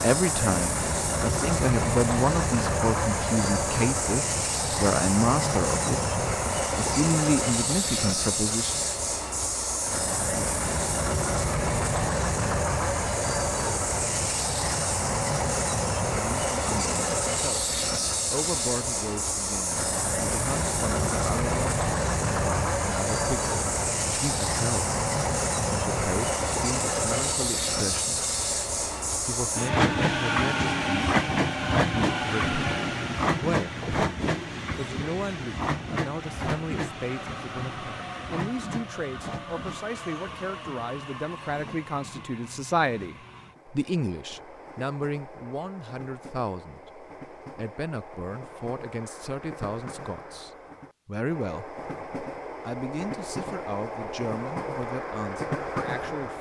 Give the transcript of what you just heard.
every time. I think I have read one of these all-confusing cases where I'm master of it. A seemingly insignificant proposition. Overboard he goes again. He hunts for another area, another picture. Jesus help! His face assumed a melancholy expression. He was making Her Majesty well, the Genoa and Luke are now the family estates of the Bonaparte. And these two traits are precisely what characterize the democratically constituted society. The English, numbering 100,000. At Bannockburn fought against 30,000 Scots. Very well. I begin to cipher out the German for that answer. Actually